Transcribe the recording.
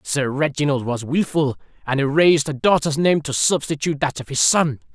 Sir Reginald was wilful, and erased a daughter's name to substitute that of his son.